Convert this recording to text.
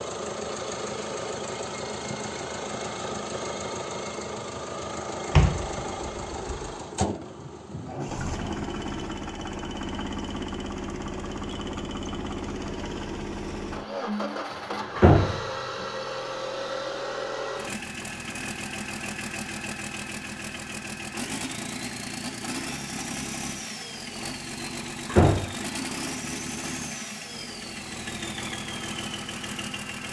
(no speech)